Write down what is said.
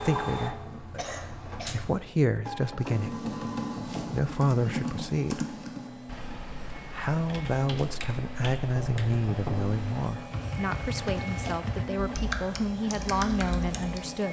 Think, reader, if what here is just beginning, no farther should proceed, how thou wouldst have an agonizing need of knowing more. Not persuade himself that they were people whom he had long known and understood.